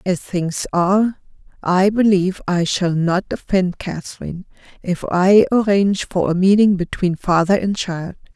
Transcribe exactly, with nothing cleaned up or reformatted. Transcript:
As things are, I believe I shall not offend Catherine if I arrange for a meeting between father and child.